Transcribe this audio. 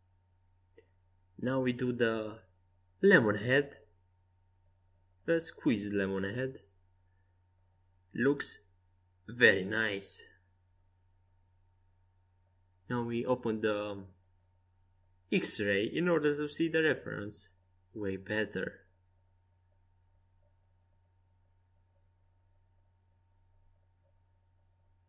Now we do the lemon head. A squeezed lemon head. Looks very nice. Now we open the X-ray in order to see the reference way better.